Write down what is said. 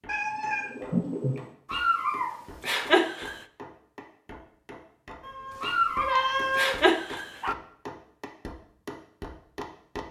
(no speech)